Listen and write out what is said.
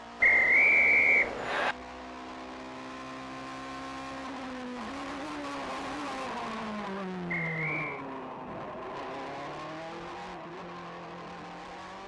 (no speech)